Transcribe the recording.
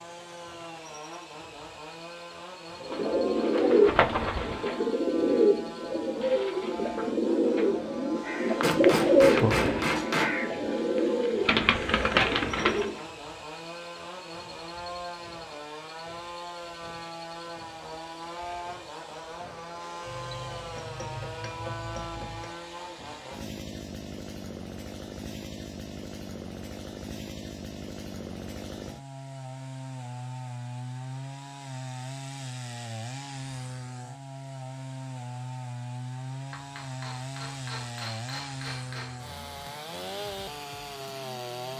(no speech)